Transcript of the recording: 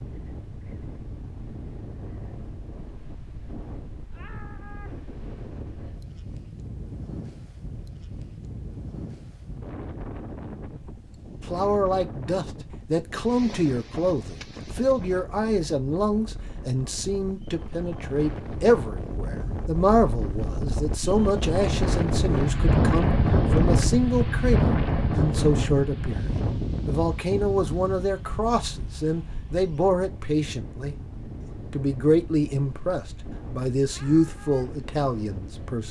Flour-like dust that clung to your clothing, filled your eyes and lungs, and seemed to penetrate everywhere. The marvel was that so much ashes and cinders could come from a single crater in so short a period. The volcano was one of their crosses, and they bore it patiently, to be greatly impressed by this youthful Italian's personality.